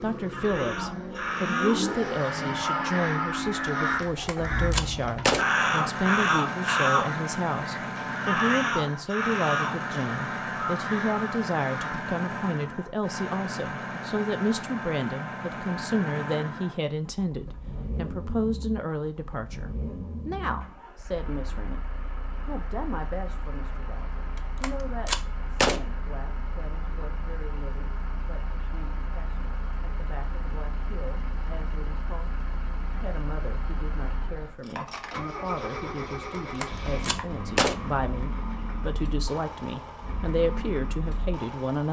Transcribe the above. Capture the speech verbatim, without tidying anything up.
Doctor Phillips had wished that Elsie should join her sister before she left Derbyshire, and spend a week or so at his house, for he had been so delighted with Jane that he had a desire to become acquainted with Elsie also, so that Mister Brandon had come sooner than he had intended, and proposed an early departure. "Now," said Miss Rennie, "I have done my best for Mister Wellington. You know that saying, black that is worth very little, but the sweet pasture at the back of the Black Hill, as it is called. I had a mother who did not care for me, and a father who did his duty, as he fancied, by me, but who disliked me, and they appear to have hated one another.